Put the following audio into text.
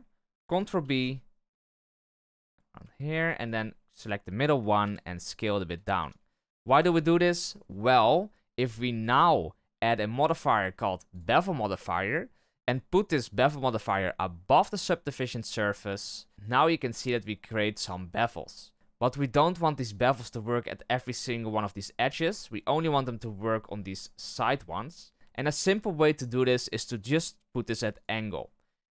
Ctrl B on here, and then select the middle one and scale it a bit down. Why do we do this? Well, if we now add a modifier called bevel modifier and put this bevel modifier above the subdivision surface, now you can see that we create some bevels. But we don't want these bevels to work at every single one of these edges. We only want them to work on these side ones. And a simple way to do this is to just put this at angle.